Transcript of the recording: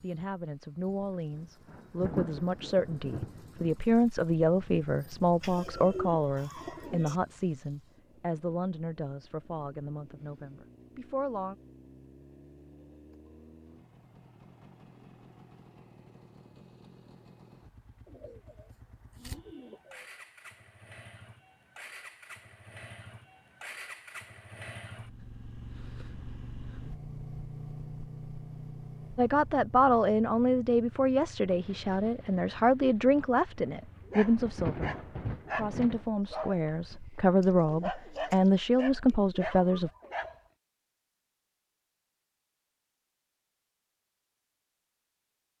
The inhabitants of New Orleans look with as much certainty for the appearance of the yellow fever, smallpox, or cholera in the hot season as the Londoner does for fog in the month of November. Before long, I got that bottle in only the day before yesterday, he shouted, and there's hardly a drink left in it. Ribbons of silver, crossing to form squares, covered the robe, and the shield was composed of feathers of